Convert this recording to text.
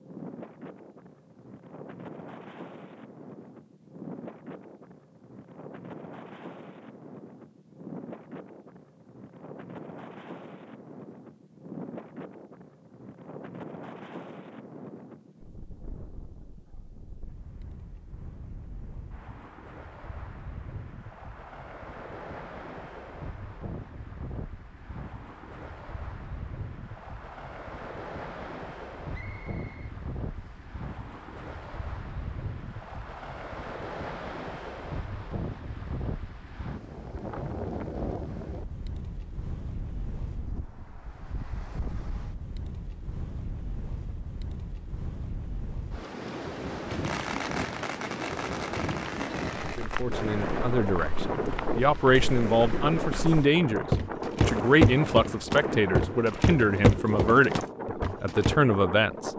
In other direction. The operation involved unforeseen dangers, which a great influx of spectators would have hindered him from averting at the turn of events.